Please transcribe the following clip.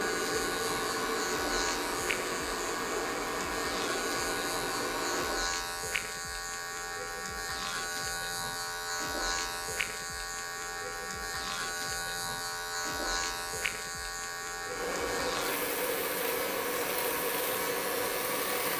(no speech)